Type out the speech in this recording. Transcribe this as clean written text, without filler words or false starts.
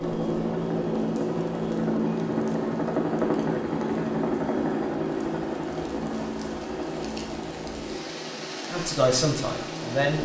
I have to die sometime, and then